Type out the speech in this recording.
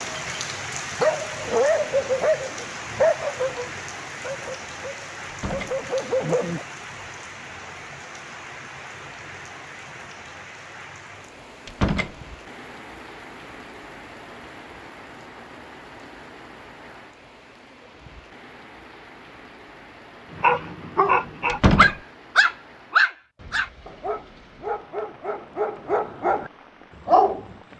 (no speech)